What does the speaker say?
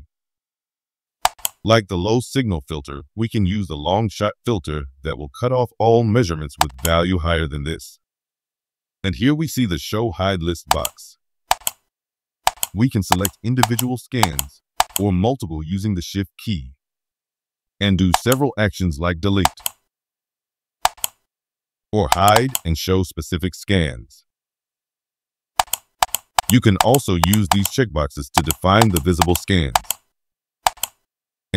Like the low signal filter, we can use the long shot filter that will cut off all measurements with value higher than this. And here we see the Show Hide List box. We can select individual scans or multiple using the Shift key and do several actions like delete or hide and show specific scans. You can also use these checkboxes to define the visible scans